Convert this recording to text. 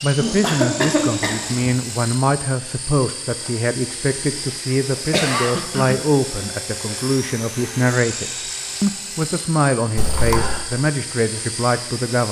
By the prisoner's discomfort, one might have supposed that he had expected to see the prison doors fly open at the conclusion of his narrative. With a smile on his face, the magistrate replied to the governor.